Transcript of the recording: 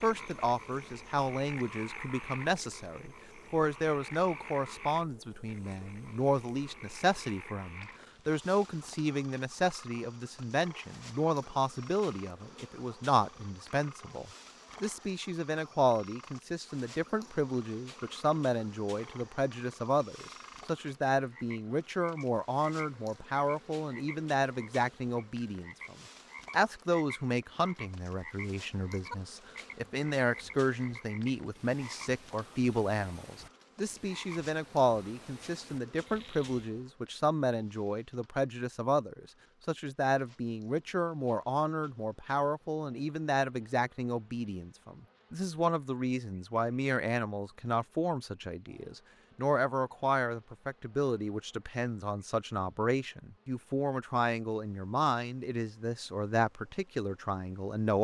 first it offers is how languages could become necessary, for as there was no correspondence between men, nor the least necessity for them, there is no conceiving the necessity of this invention, nor the possibility of it, if it was not indispensable. This species of inequality consists in the different privileges which some men enjoy to the prejudice of others, such as that of being richer, more honored, more powerful, and even that of exacting obedience from them. Ask those who make hunting their recreation or business, if in their excursions they meet with many sick or feeble animals. This species of inequality consists in the different privileges which some men enjoy to the prejudice of others, such as that of being richer, more honored, more powerful, and even that of exacting obedience from them. This is one of the reasons why mere animals cannot form such ideas, nor ever acquire the perfectibility which depends on such an operation. If you form a triangle in your mind, it is this or that particular triangle and no